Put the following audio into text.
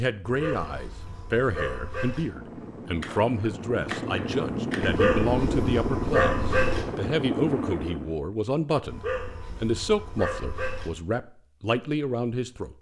He had gray eyes, fair hair, and beard, and from his dress I judged that he belonged to the upper class. The heavy overcoat he wore was unbuttoned, and the silk muffler was wrapped lightly around his throat.